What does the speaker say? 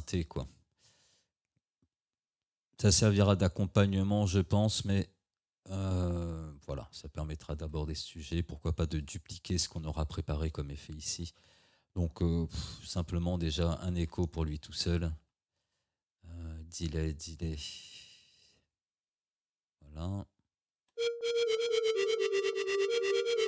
clarté, quoi. Ça servira d'accompagnement, je pense, mais voilà, ça permettra d'aborder ce sujet. Pourquoi pas de dupliquer ce qu'on aura préparé comme effet ici. Donc, simplement déjà un écho pour lui tout seul. Delay. Voilà.